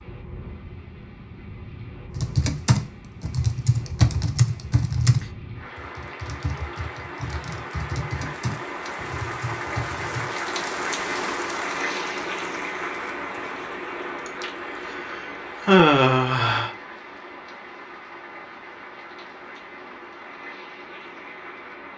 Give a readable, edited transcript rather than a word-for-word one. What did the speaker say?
(no speech)